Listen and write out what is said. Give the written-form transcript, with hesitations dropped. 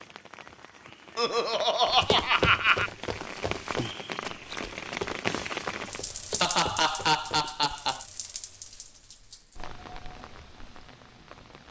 (no speech)